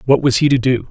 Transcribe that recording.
What was he to do?